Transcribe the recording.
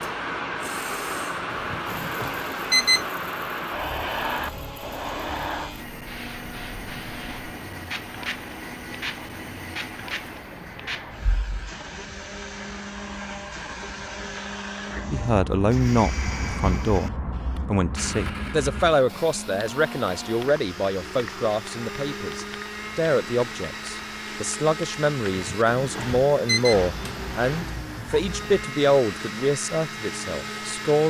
We heard a low knock at the front door and went to see. There's a fellow across there has recognised you already by your photographs in the papers. Stare at the objects. The sluggish memories roused more and more, and for each bit of the old that reasserted itself, scores